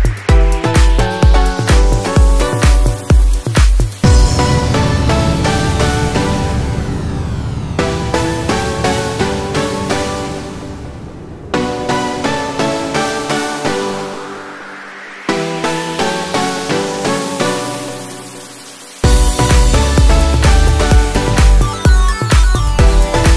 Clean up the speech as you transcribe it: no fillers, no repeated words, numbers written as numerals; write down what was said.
(no speech)